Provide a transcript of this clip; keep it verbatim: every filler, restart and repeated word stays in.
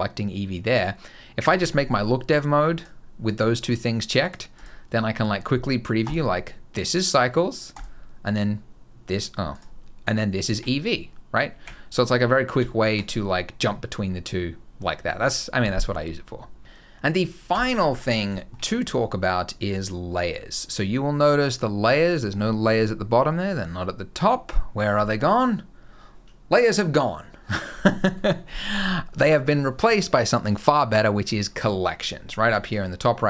selecting Eevee there. If I just make my look dev mode with those two things checked, then I can like quickly preview like this is Cycles, and then this, oh, and then this is Eevee, right? So it's like a very quick way to like jump between the two like that. That's, I mean, that's what I use it for. And the final thing to talk about is layers. So you will notice the layers, there's no layers at the bottom there, they're not at the top. Where are they gone? Layers have gone. They have been replaced by something far better, which is collections. Right up here in the top right